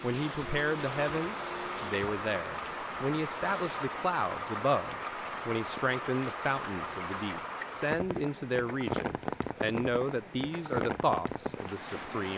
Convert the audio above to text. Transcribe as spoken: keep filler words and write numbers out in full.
When he prepared the heavens, they were there. When he established the clouds above, when he strengthened the fountains of the deep, send into their region, and know that these are the thoughts of the Supreme